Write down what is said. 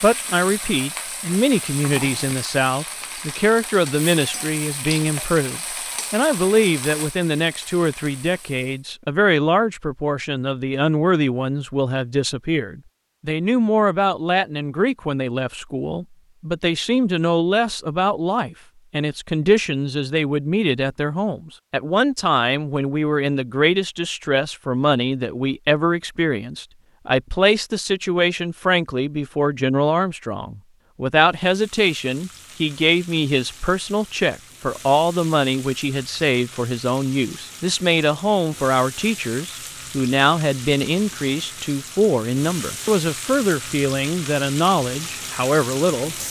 But, I repeat, in many communities in the South, the character of the ministry is being improved. And I believe that within the next 2 or 3 decades, a very large proportion of the unworthy ones will have disappeared. They knew more about Latin and Greek when they left school, but they seemed to know less about life and its conditions as they would meet it at their homes. At one time, when we were in the greatest distress for money that we ever experienced, I placed the situation frankly before General Armstrong. Without hesitation, he gave me his personal check for all the money which he had saved for his own use. This made a home for our teachers, who now had been increased to 4 in number. There was a further feeling that a knowledge, however little,